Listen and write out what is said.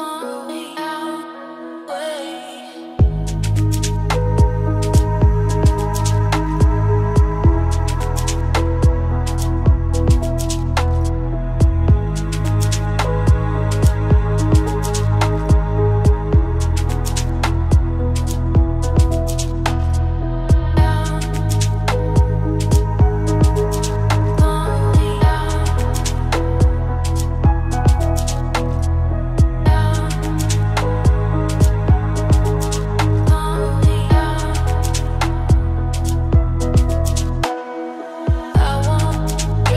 (no speech)